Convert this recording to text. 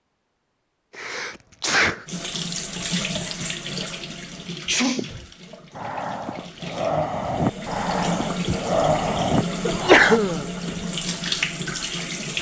(no speech)